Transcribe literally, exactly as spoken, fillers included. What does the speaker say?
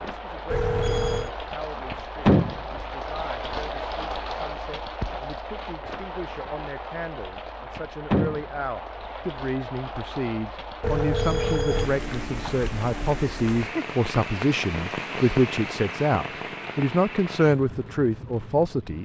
This was a great cowardly streak. This desire to go to sleep at sunset and would quickly extinguish it on their candle at such an early hour. Reasoning proceeds on the assumption of the correctness of certain hypotheses or suppositions with which it sets out. It is not concerned with the truth or falsity